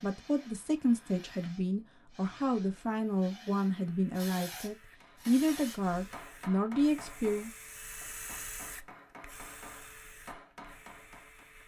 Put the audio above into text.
but what the second stage had been, or how the final one had been arrived at, neither the guard nor the